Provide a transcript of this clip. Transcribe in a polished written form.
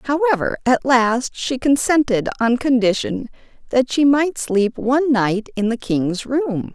However, at last she consented on condition that she might sleep one night in the king's room.